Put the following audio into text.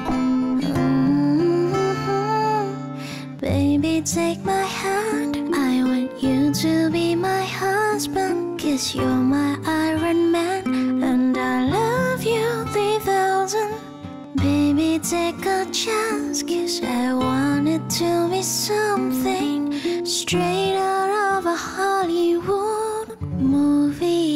Baby, take my hand. I want you to be my husband, 'cause you're my Iron Man, and I love you 3000. Baby, take a chance, 'cause I want it to be something straight out of a Hollywood movie.